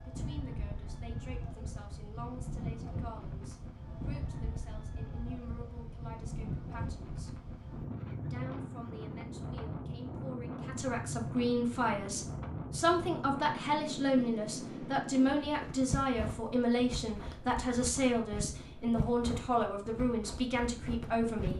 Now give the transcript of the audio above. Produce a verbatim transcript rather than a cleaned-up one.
Between the girders they draped themselves in long stellated garlands, grouped themselves in innumerable kaleidoscopic patterns. Down from the immense wheel came pouring cataracts of green fires, something of that hellish loneliness, that demoniac desire for immolation that has assailed us in the haunted hollow of the ruins began to creep over me.